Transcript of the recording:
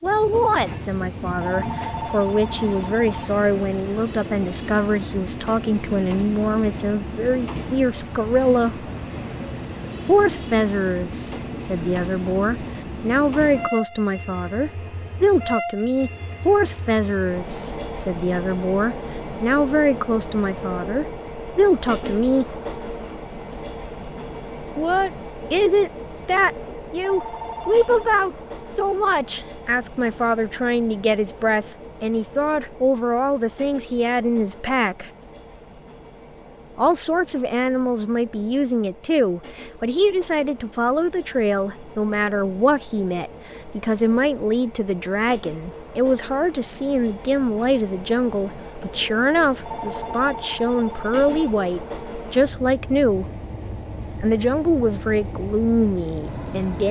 "Well, what?" said my father, for which he was very sorry when he looked up and discovered he was talking to an enormous and very fierce gorilla. "Horse feathers," said the other boar, now very close to my father. "Don't talk to me. Horse feathers," said the other boar, now very close to my father. "Don't talk to me." "What is it that you weep about so much?" asked my father, trying to get his breath, and he thought over all the things he had in his pack. All sorts of animals might be using it too, but he decided to follow the trail no matter what he met, because it might lead to the dragon. It was hard to see in the dim light of the jungle, but sure enough, the spot shone pearly white, just like new, and the jungle was very gloomy and